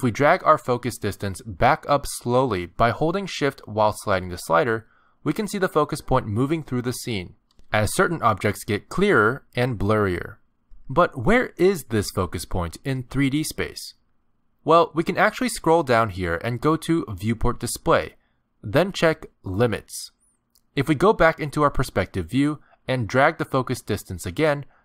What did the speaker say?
If we drag our focus distance back up slowly by holding Shift while sliding the slider, we can see the focus point moving through the scene, as certain objects get clearer and blurrier. But where is this focus point in 3D space? Well, we can actually scroll down here and go to Viewport Display, then check Limits. If we go back into our perspective view and drag the focus distance again,